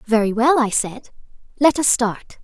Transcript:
"Very well," I said. "Let us start."